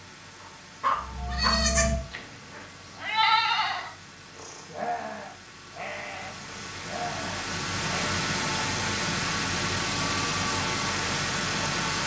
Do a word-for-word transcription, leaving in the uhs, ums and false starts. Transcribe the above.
(no speech)